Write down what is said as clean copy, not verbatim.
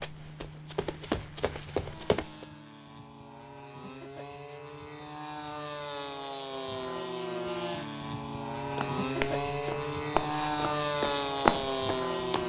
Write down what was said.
(no speech)